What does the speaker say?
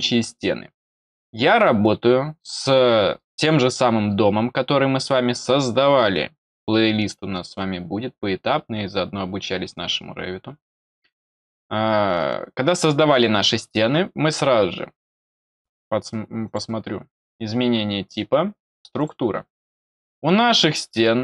стены. Я работаю с тем же самым домом, который мы с вами создавали. Плейлист у нас с вами будет поэтапный, заодно обучались нашему Revit. Когда создавали наши стены, мы сразу же, посмотрю, изменение типа, структура. У наших стен